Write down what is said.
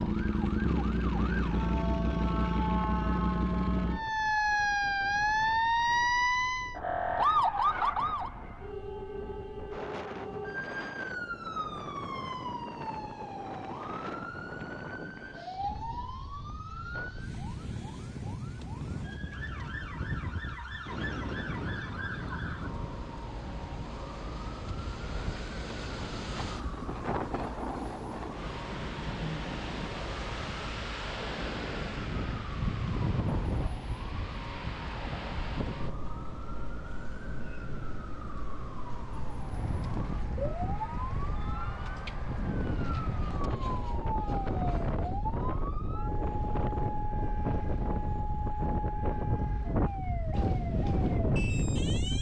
(no speech)